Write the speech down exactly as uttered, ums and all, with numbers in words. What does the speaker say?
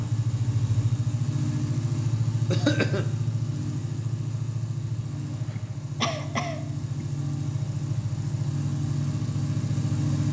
(no speech)